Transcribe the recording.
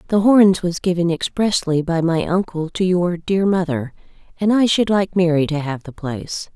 The horns was given expressly by my uncle to your dear mother, and I should like Mary to have the place.